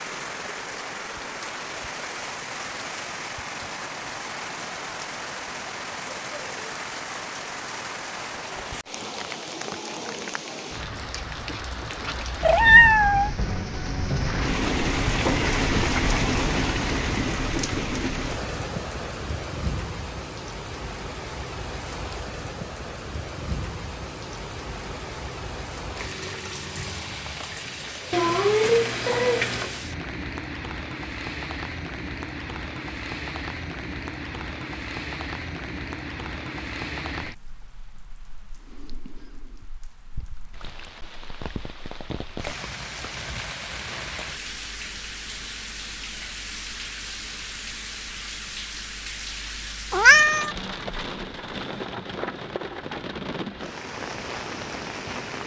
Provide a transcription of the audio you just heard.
(no speech)